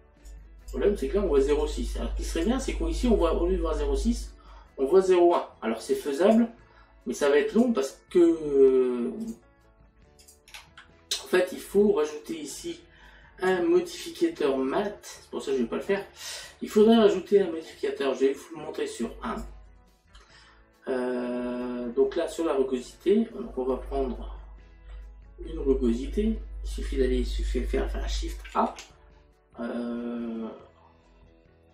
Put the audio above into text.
Le problème, c'est que là, on voit 0,6. Alors, ce qui serait bien, c'est qu'ici, on voit, au lieu de voir 0,6, on voit 0,1. Alors, c'est faisable, mais ça va être long parce que... En fait, il faut rajouter ici un modificateur mat. C'est pour ça que je ne vais pas le faire. Il faudrait rajouter un modificateur. Je vais vous le montrer sur 1. Donc là, sur la rugosité, donc on va prendre une rugosité. Il suffit d'aller, faire un Shift A.